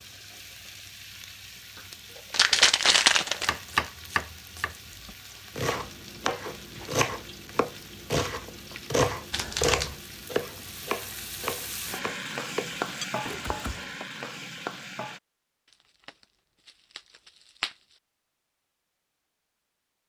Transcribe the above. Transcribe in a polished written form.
(no speech)